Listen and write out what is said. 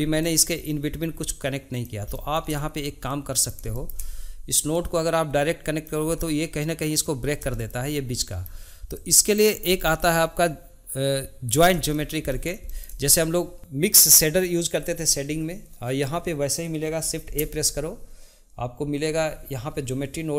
मैंने इसके in between कुछ कनेक्ट नहीं किया। तो आप यहाँ पे एक काम कर सकते हो, इस नोड को अगर आप डायरेक्ट कनेक्ट करोगे तो ये कहीं ना कहीं इसको ब्रेक कर देता है ये बीच का। तो इसके लिए एक आता है आपका जॉइंट ज्योमेट्री करके, जैसे हम लोग मिक्स शेडर यूज़ करते थे शेडिंग में, और यहाँ पे वैसे ही मिलेगा। शिफ्ट ए प्रेस करो, आपको मिलेगा यहाँ पे ज्योमेट्री नोड